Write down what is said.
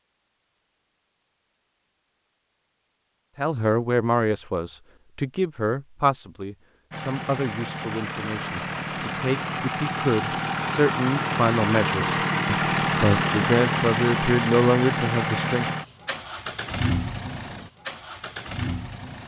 Tell her where Marius was, to give her, possibly, some other useful information, to take, if he could, certain final measures. But the grandfather appeared no longer to have the strength.